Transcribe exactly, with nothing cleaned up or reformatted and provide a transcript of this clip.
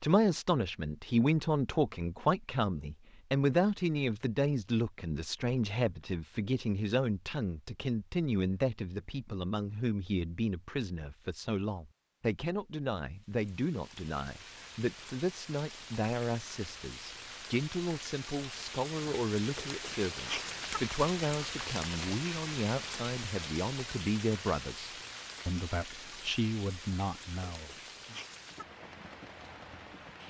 To my astonishment, he went on talking quite calmly, and without any of the dazed look and the strange habit of forgetting his own tongue to continue in that of the people among whom he had been a prisoner for so long. They cannot deny, they do not deny, that for this night they are our sisters, gentle or simple, scholar or illiterate servant. For twelve hours to come, we on the outside have the honour to be their brothers. And that she would not know.